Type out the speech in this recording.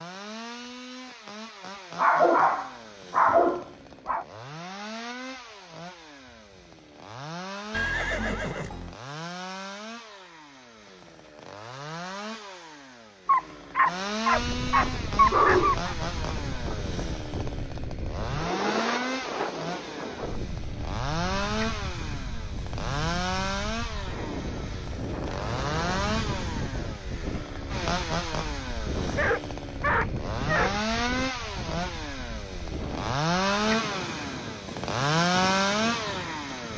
(no speech)